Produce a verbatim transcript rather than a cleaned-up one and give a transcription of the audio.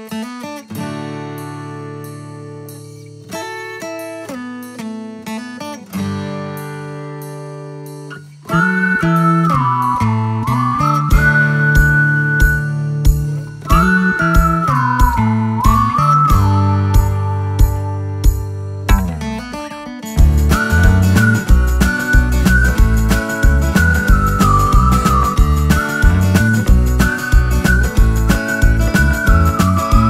(no speech)